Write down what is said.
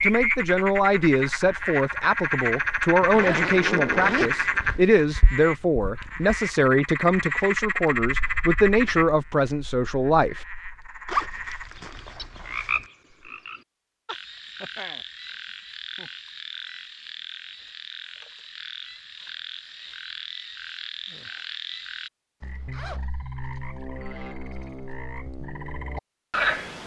To make the general ideas set forth applicable to our own educational practice, it is, therefore, necessary to come to closer quarters with the nature of present social life.